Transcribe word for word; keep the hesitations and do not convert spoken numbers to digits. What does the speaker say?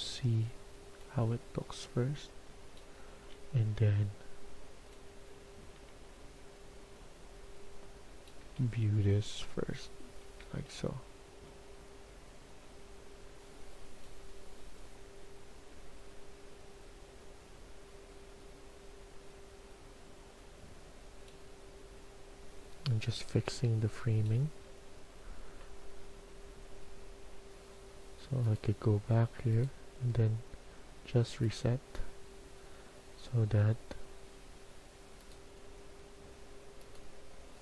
see how it looks first, and then view this first, like so. I'm just fixing the framing. So I could go back here and then just reset so that